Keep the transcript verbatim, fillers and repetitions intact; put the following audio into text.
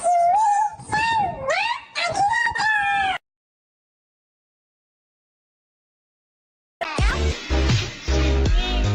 (no speech)